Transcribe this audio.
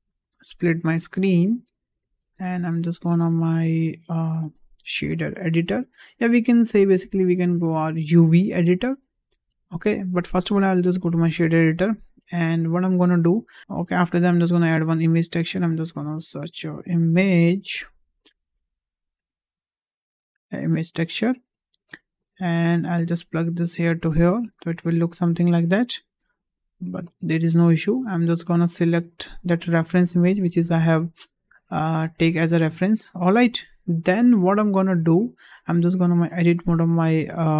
split my screen, and I'm just going on my shader editor. Yeah, we can say basically we can go our UV editor. Okay, but first of all I'll just go to my shader editor, and what I'm gonna do, okay, after that I'm just gonna add one image texture. I'm just gonna search your image texture, and I'll just plug this here to here, so it will look something like that, but there is no issue. I'm just gonna select that reference image which is I have take as a reference. All right, then what I'm gonna do, I'm just gonna my edit mode of my